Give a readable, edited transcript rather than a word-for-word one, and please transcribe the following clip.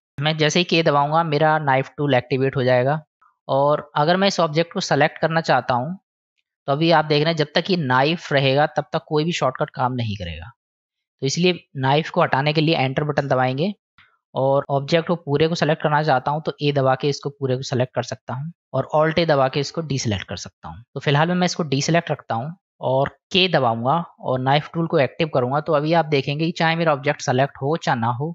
मैं जैसे ही K दबाऊंगा मेरा नाइफ टूल एक्टिवेट हो जाएगा। और अगर मैं इस ऑब्जेक्ट को सेलेक्ट करना चाहता हूँ तो अभी आप देख रहे हैं जब तक ये नाइफ रहेगा तब तक कोई भी शॉर्टकट काम नहीं करेगा। तो इसलिए नाइफ को हटाने के लिए एंटर बटन दबाएंगे और ऑब्जेक्ट को पूरे को सेलेक्ट करना चाहता हूँ तो A दबा के इसको पूरे को सेलेक्ट कर सकता हूँ और ऑल्ट A दबा के इसको डीसेलेक्ट कर सकता हूँ। तो फिलहाल मैं इसको डीसेलेक्ट रखता हूँ और K दबाऊंगा और नाइफ टूल को एक्टिव करूंगा तो अभी आप देखेंगे कि चाहे मेरा ऑब्जेक्ट सेलेक्ट हो चाहे ना हो